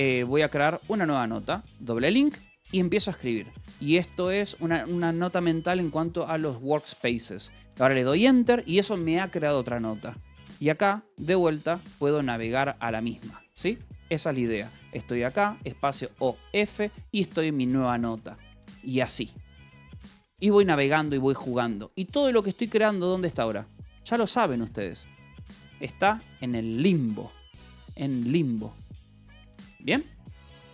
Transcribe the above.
voy a crear una nueva nota, doble link y empiezo a escribir. Y esto es una nota mental en cuanto a los workspaces. Ahora le doy Enter y eso me ha creado otra nota. Y acá, de vuelta, puedo navegar a la misma, ¿sí? Esa es la idea. Estoy acá, espacio OF y estoy en mi nueva nota. Y así. Y voy navegando y voy jugando. Y todo lo que estoy creando, ¿dónde está ahora? Ya lo saben ustedes. Está en el limbo. En limbo. ¿Bien?